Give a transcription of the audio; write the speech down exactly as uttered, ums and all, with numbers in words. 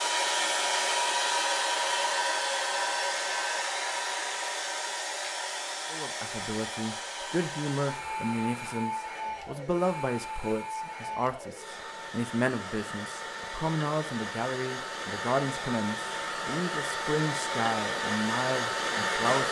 Affability, good humor, and munificence, was beloved by his poets, his artists, and his men of business. The promenades and the gallery and the gardens commenced, beneath a spring sky, and mild and flowers